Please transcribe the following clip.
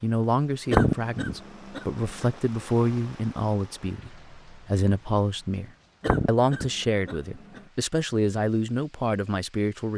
You no longer see the fragments, but reflected before you in all its beauty, as in a polished mirror. I long to share it with you, especially as I lose no part of my spiritual